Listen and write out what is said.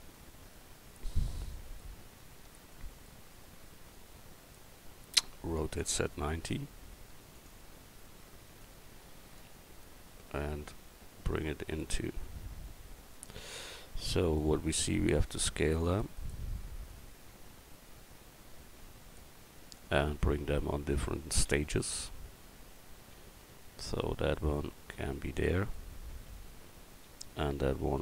rotate set 90 and bring it into. So what we see, we have to scale them and bring them on different stages. So that one can be there, and that one